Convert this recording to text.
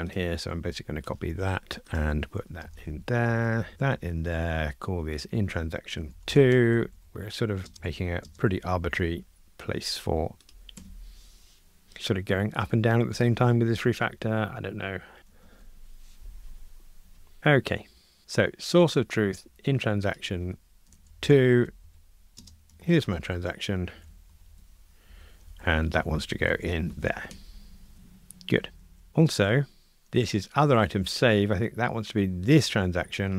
here, so I'm basically going to copy that and put that in there, call this in transaction 2. We're sort of making a pretty arbitrary place for sort of going up and down at the same time with this refactor. I don't know. Okay, so source of truth in transaction 2. Here's my transaction, and that wants to go in there. Good. Also, this is other item save. I think that wants to be this transaction.